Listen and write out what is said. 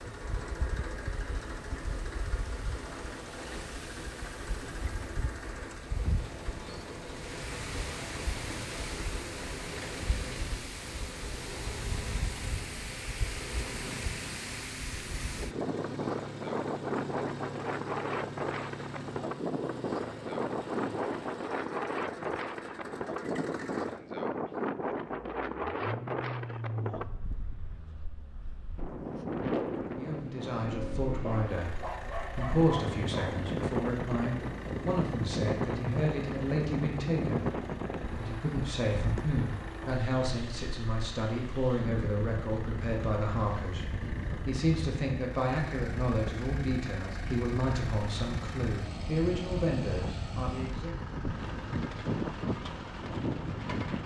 Thought rider, he paused a few seconds before replying. One of them said that he heard it had lately been taken, but he couldn't say from whom. Van Helsing sits in my study, poring over the record prepared by the Harkers. He seems to think that by accurate knowledge of all details, he will light upon some clue. The original vendors are the executives.